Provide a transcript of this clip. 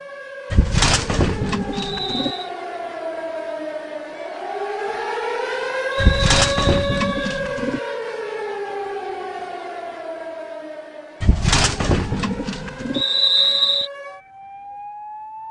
(no speech)